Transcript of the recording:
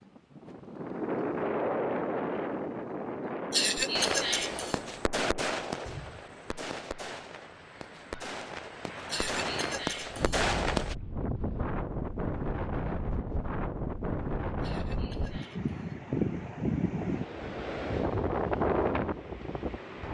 (no speech)